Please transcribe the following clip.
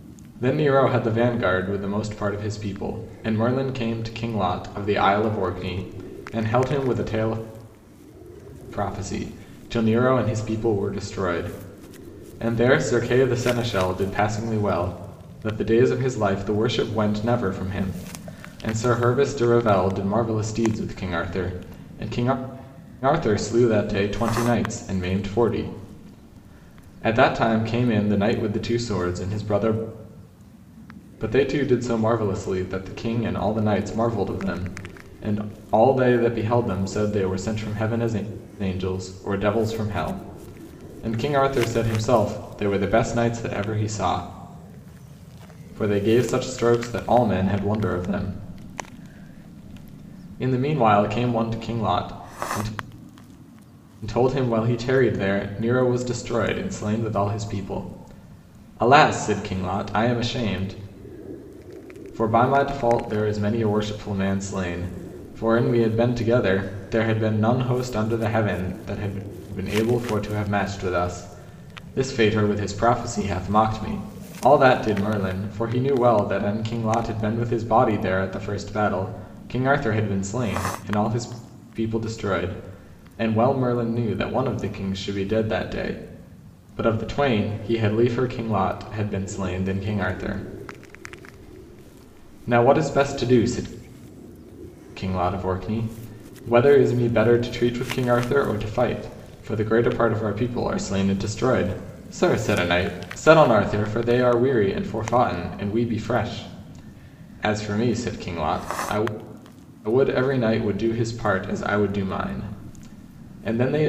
Then Nero had the vanguard with the most part of his people, and Merlin came to King Lot of the Isle of Orkney, and held him with a tale of prophecy, till Nero and his people were destroyed. And there Sir Kay the Seneschal did passingly well, that the days of his life the worship went never from him. And Sir Hervis de Revel did marvellous deeds with King Arthur, and King Arthur slew that day 20 knights, and maimed 40. At that time came in the knight with the 2 swords, and his brother, but they two did so marvellously that the king and all the knights marvelled of them, and all they that beheld them said they were sent from heaven as angels, or devils from hell. And King Arthur said himself they were the best knights that ever he saw, for they gave such strokes that all men had wonder of them. In the meanwhile came one to King Lot, and told him while he tarried there, Nero was destroyed and slain with all his people. Alas, said King Lot, I am ashamed, for by my default there is many a worshipful man slain, for when we had been together, there had been none host under the heaven that had been able for to have matched with us. This Phaetor with his prophecy hath mocked me. All that did Merlin, for he knew well that an King Lot had been with his body there at the first battle, King Arthur had been slain, and all his people destroyed. And well Merlin knew that one of the kings should be dead that day. But of the twain, he had liefer King Lot had been slain than King Arthur. Now what is best to do, said King Lot of Orkney. Whether is me better to treat with King Arthur or to fight? For the greater part of our people are slain and destroyed. Sir, said a knight, set on Arthur, for they are weary and forfoughten, and we be fresh. As for me, said King Lot, I would every knight would do his part as I would do mine. And then they